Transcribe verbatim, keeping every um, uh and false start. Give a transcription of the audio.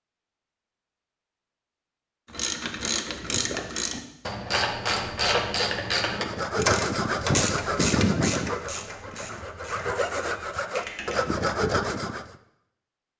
(no speech)